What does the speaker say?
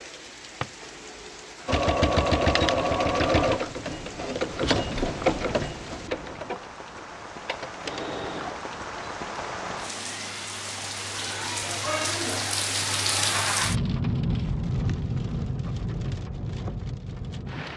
(no speech)